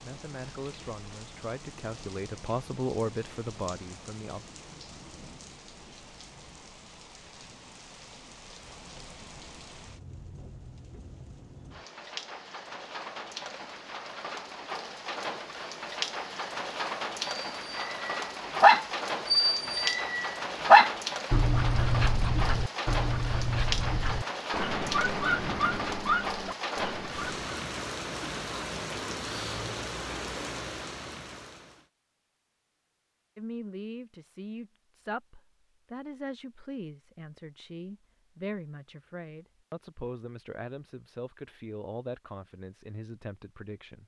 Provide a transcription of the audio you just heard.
Mathematical astronomers tried to calculate a possible orbit for the body from the Give me leave to see you sup? That is as you please, answered she, very much afraid. Not suppose that Mr. Adams himself could feel all that confidence in his attempted prediction.